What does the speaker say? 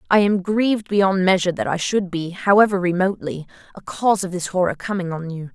I am grieved beyond measure that I should be, however remotely, a cause of this horror coming on you.